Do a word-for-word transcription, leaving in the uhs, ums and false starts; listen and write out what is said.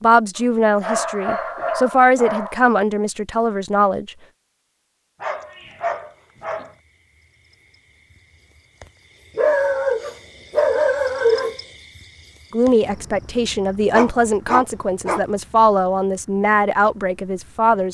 Bob's juvenile history, so far as it had come under Mister Tulliver's knowledge. Gloomy expectation of the unpleasant consequences that must follow on this mad outbreak of his father's